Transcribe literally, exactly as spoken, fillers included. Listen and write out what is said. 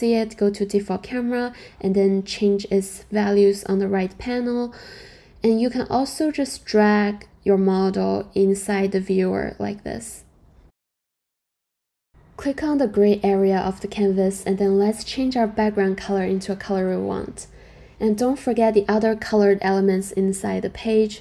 see it, go to default camera and then change its values on the right panel. And you can also just drag your model inside the viewer like this. Click on the gray area of the canvas and then let's change our background color into a color we want. And don't forget the other colored elements inside the page.